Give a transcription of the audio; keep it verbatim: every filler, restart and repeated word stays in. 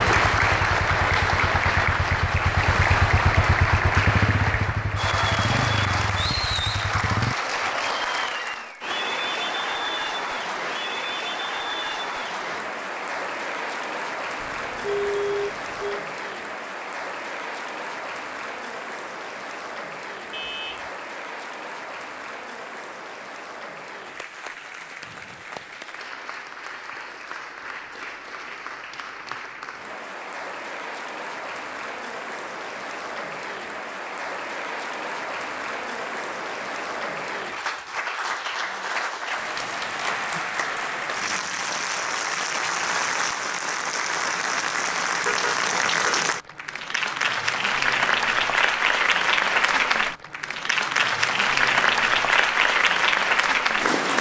(no speech)